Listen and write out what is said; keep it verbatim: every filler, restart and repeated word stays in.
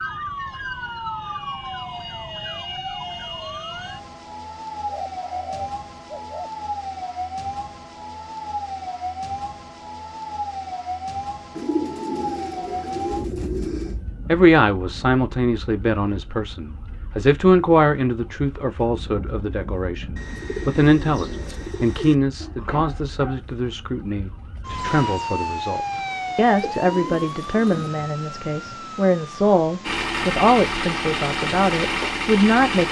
Every eye was simultaneously bent on his person, as if to inquire into the truth or falsehood of the declaration, with an intelligence and keenness that caused the subject of their scrutiny to tremble for the result. Yes, everybody determined the man in this case, wherein the soul, with all its princely thoughts about it, would not make